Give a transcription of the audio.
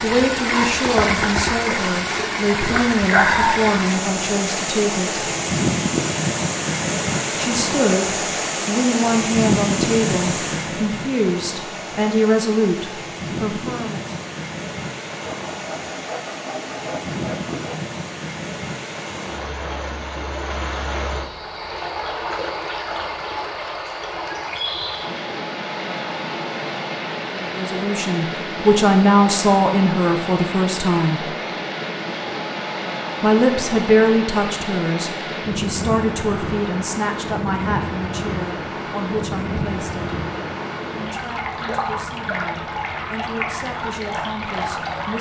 Wait to be sure and sober lay plainly enough before me if I chose to take it. She stood, leaning one hand on the table, confused and irresolute, her firm. Resolution, which I now saw in her for the first time. My lips had barely touched hers when she started to her feet and snatched up my hat from the chair on which I had placed it. And trapped into receiving it, and to accept as your accomplice